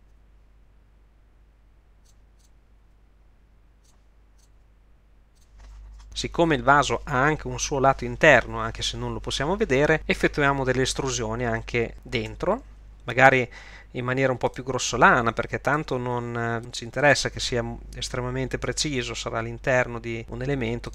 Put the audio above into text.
Siccome il vaso ha anche un suo lato interno, anche se non lo possiamo vedere, effettuiamo delle estrusioni anche dentro, magari in maniera un po' più grossolana, perché tanto non ci interessa che sia estremamente preciso, sarà all'interno di un elemento